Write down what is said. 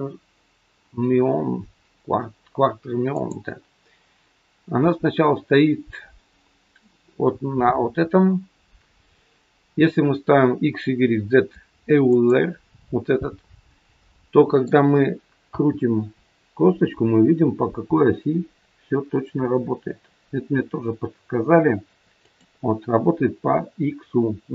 мион, квартермион. Она сначала стоит вот на вот этом. Если мы ставим X, Y, Z, Euler, вот этот, то когда мы крутим косточку, мы видим, по какой оси все точно работает. Это мне тоже подсказали. Вот, работает по X.